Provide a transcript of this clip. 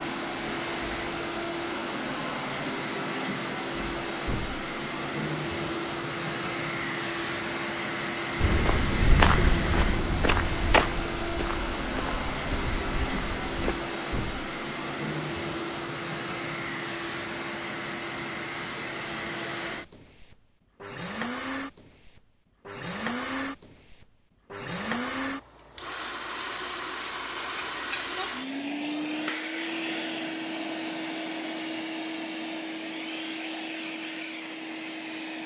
(no speech)